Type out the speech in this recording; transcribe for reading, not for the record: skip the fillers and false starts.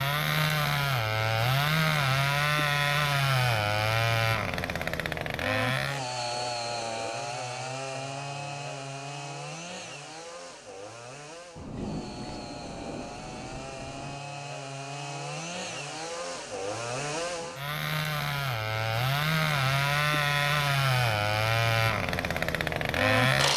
(no speech)